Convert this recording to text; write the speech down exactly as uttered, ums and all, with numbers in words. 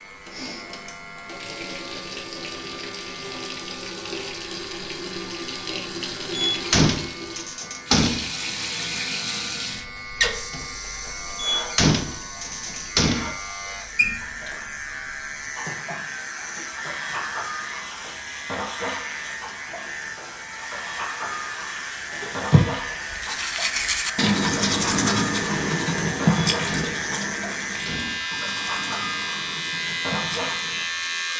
(no speech)